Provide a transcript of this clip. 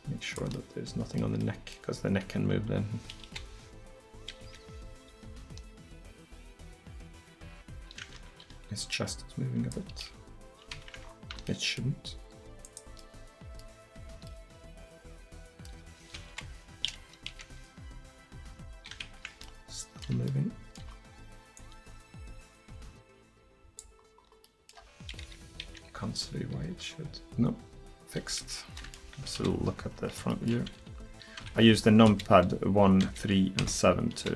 Make sure that there's nothing on the neck, because the neck can move then. His chest is moving a bit. It shouldn't. Still moving. Can't see why it should. No, fixed. So look at the front view. I used the numpad 1, 3, and 7 to